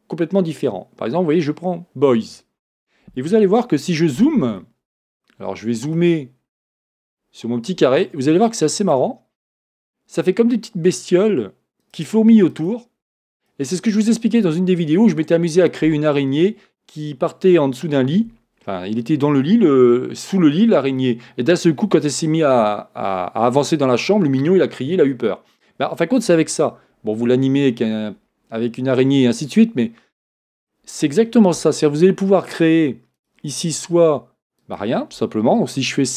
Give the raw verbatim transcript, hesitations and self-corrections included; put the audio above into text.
complètement différents. Par exemple, vous voyez, je prends Boys. Et vous allez voir que si je zoome, alors je vais zoomer sur mon petit carré, vous allez voir que c'est assez marrant. Ça fait comme des petites bestioles qui fourmillent autour. Et c'est ce que je vous expliquais dans une des vidéos où je m'étais amusé à créer une araignée qui partait en dessous d'un lit. Enfin, il était dans le lit, le, sous le lit, l'araignée. Et d'un seul coup, quand elle s'est mise à, à, à avancer dans la chambre, le mignon, il a crié, il a eu peur. Ben, en fin de compte, c'est avec ça. Bon, vous l'animez avec, un, avec une araignée et ainsi de suite, mais c'est exactement ça. C'est-à-dire, vous allez pouvoir créer ici soit ben rien, tout simplement. Donc, si je fais